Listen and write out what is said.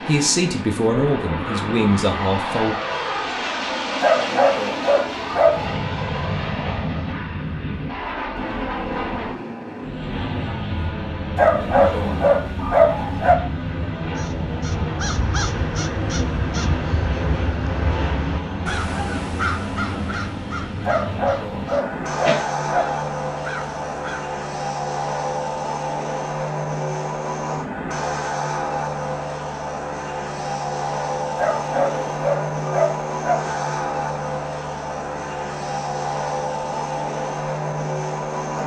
He is seated before an organ. His wings are half folded.